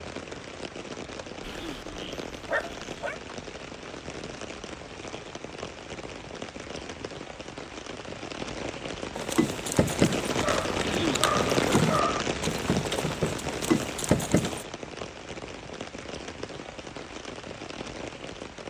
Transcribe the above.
(no speech)